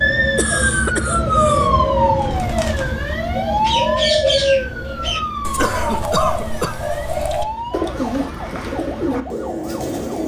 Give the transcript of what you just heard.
(no speech)